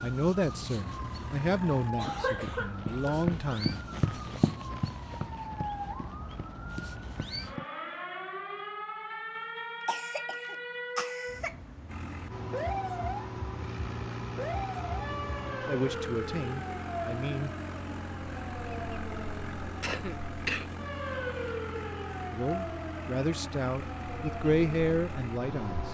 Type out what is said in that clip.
I know that, sir. I have known that, said the Queen, a long time. I wish to attain, I mean... Low, rather stout, with grey hair and light eyes.